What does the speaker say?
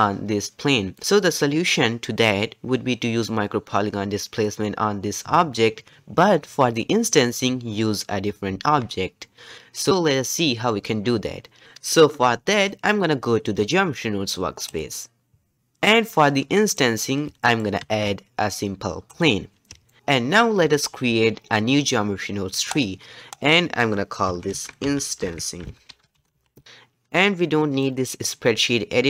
on this plane. So the solution to that would be to use micropolygon displacement on this object, but for the instancing use a different object. So let us see how we can do that. So for that, I'm gonna go to the Geometry Nodes workspace, and for the instancing I'm gonna add a simple plane. And now let us create a new Geometry Nodes tree, and I'm gonna call this instancing. And we don't need this spreadsheet edit